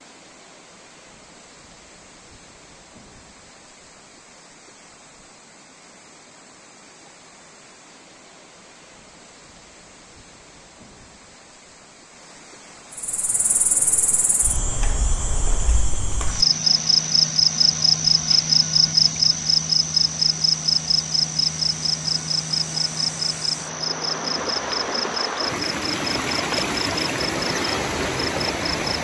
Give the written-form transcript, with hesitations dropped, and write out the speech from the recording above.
(no speech)